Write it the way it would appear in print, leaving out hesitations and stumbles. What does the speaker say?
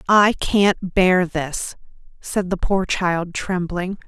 "I can't bear this," said the poor child, trembling.